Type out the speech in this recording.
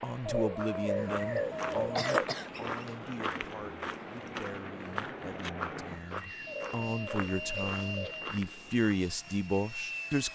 On to oblivion then, on be a part with burying Edmonton. On for your time, ye furious debauch. There's